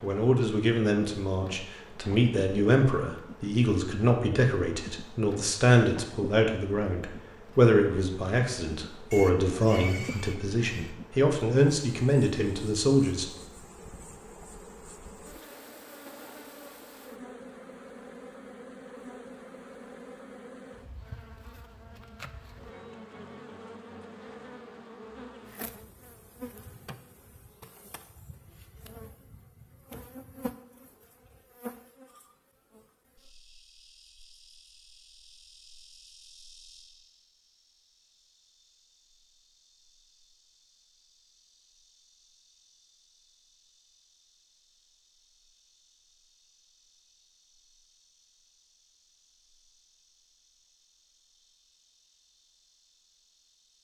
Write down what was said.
When orders were given them to march to meet their new emperor, the eagles could not be decorated, nor the standards pulled out of the ground, whether it was by accident or a divine interposition. He often earnestly commended him to the soldiers.